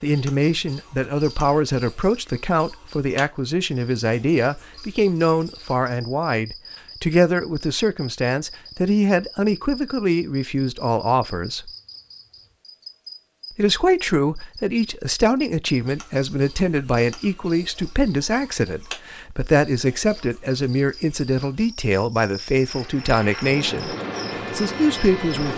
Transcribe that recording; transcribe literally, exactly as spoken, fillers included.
The intimation that other powers had approached the Count for the acquisition of his idea became known far and wide, together with the circumstance that he had unequivocally refused all offers. It is quite true that each astounding achievement has been attended by an equally stupendous accident, but that is accepted as a mere incidental detail by the faithful Teutonic nation. Since newspapers were